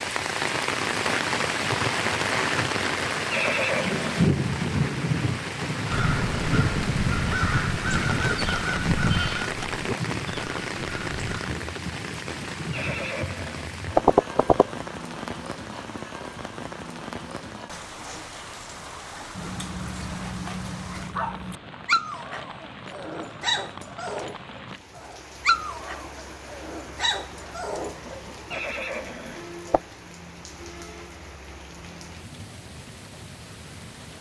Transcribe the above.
(no speech)